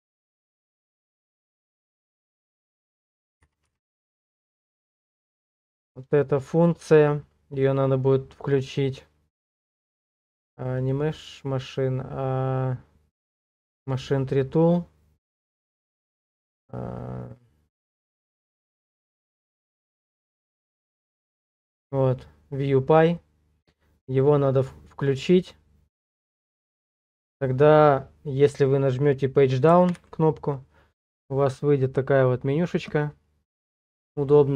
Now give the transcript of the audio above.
Вот эта функция, ее надо будет включить. Не Mesh Machine, а Machine Tree Tool. Вот, ViewPy. Его надо включить. Тогда, если вы нажмете Page Down кнопку, у вас выйдет такая вот менюшечка удобная.